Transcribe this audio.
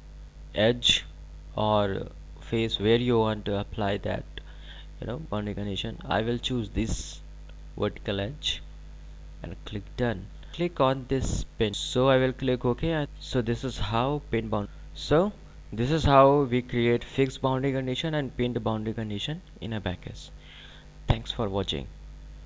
edge or face where you want to apply that boundary condition. I will choose this vertical edge and click done. Click on this pin. So I will click OK, and so this is how pin boundary. So this is how we create fixed boundary condition and pinned boundary condition in ABAQUS. Thanks for watching.